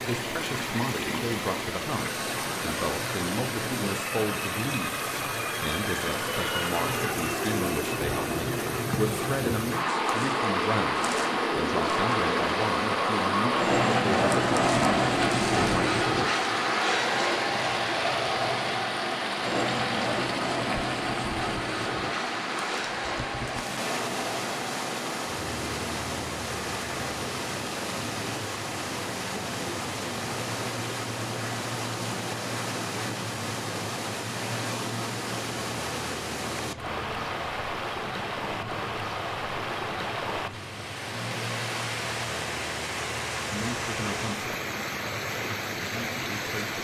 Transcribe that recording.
a precious commodity they brought to the house, enveloped in multitudinous folds of leaves, and as a special mark of the esteem in which they held me, was spread in a mixed wreath on the ground, and dropped down one by one a few minute